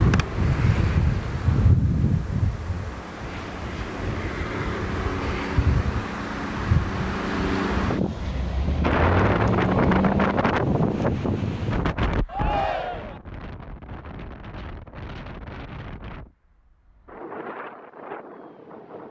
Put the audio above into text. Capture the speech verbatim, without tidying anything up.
(no speech)